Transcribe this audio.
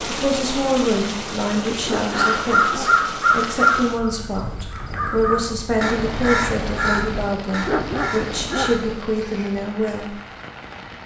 It was a small room, lined with shelves and cupboards, except in one spot, where was suspended a portrait of Lady Barbara, which she bequeathed in her will.